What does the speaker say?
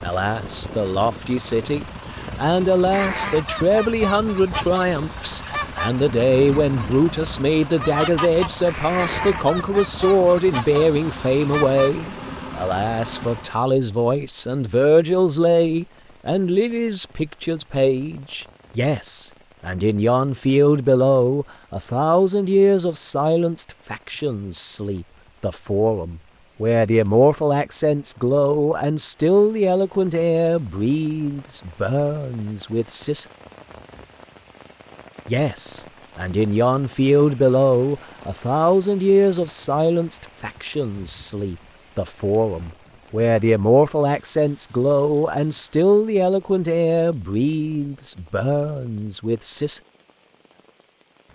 Alas, the lofty city, and alas, the trebly 100 triumphs, and the day when Brutus made the dagger's edge surpass the conqueror's sword in bearing fame away. Alas for Tully's voice, and Virgil's lay, and Livy's pictured page. Yes, and in yon field below, 1,000 years of silenced factions sleep, the Forum, where the immortal accents glow, and still the eloquent air breathes, burns with Yes, and in yon field below, 1,000 years of silenced factions sleep, the Forum, where the immortal accents glow, and still the eloquent air breathes, burns with